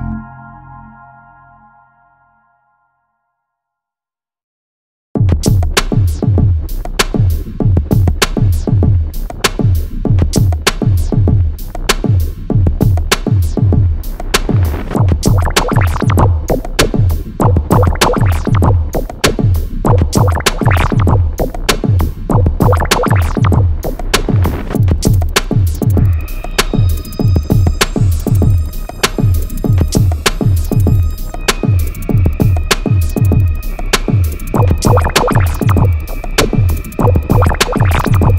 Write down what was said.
(no speech)